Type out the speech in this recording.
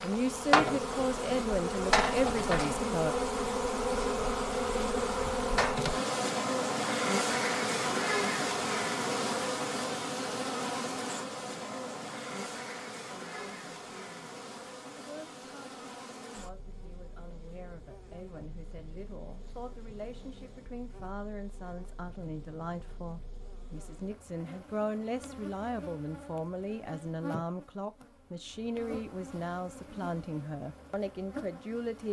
You sir had caused Edwin to look at everybody's car. Edwin, who said little, thought the relationship between father and sons utterly delightful. Mrs. Nixon had grown less reliable than formerly as an alarm clock. Machinery was now supplanting her. Chronic incredulity